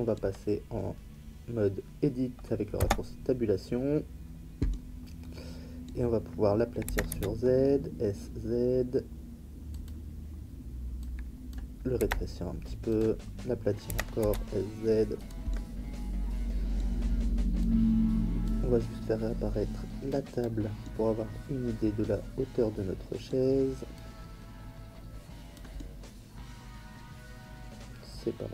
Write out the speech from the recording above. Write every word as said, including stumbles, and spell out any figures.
On va passer en mode Edit avec le raccourci tabulation. Et on va pouvoir l'aplatir sur Z, S Z, le rétrécir un petit peu, l'aplatir encore, S Z. On va juste faire apparaître la table pour avoir une idée de la hauteur de notre chaise. C'est pas mal.